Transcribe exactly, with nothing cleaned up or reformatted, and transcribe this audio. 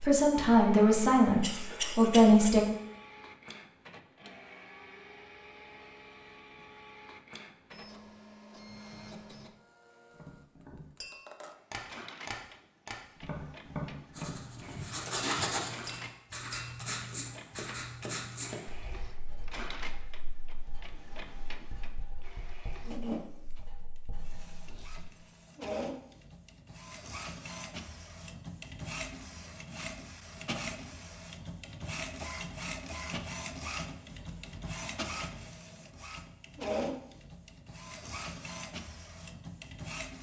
For some time there was silence, while Granny stared.